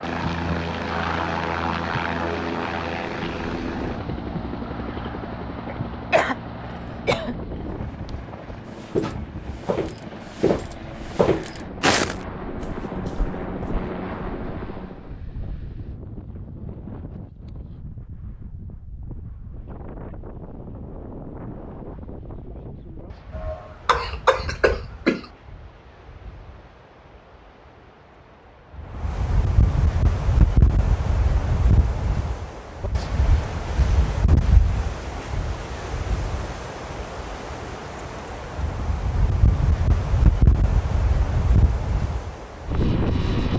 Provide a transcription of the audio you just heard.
(no speech)